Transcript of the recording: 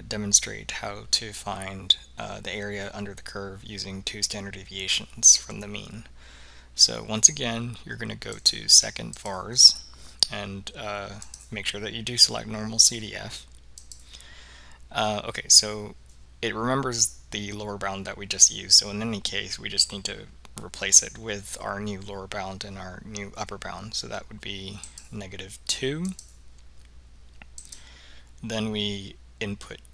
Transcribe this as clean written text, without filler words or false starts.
demonstrate how to find the area under the curve using 2 standard deviations from the mean. So once again, you're going to go to second vars and make sure that you do select normal CDF. Okay, so it remembers the lower bound that we just used, so in any case we just need to replace it with our new lower bound and our new upper bound, so that would be -2. Then we input